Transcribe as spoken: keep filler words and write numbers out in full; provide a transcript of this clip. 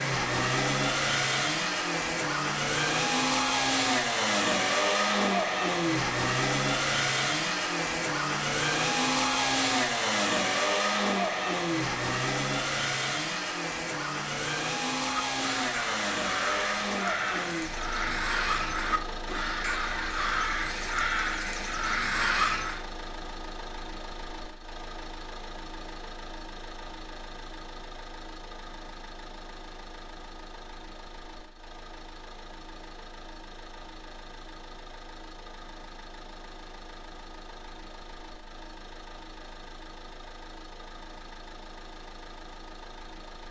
(no speech)